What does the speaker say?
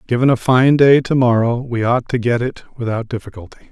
Given a fine day tomorrow, we ought to get it without difficulty.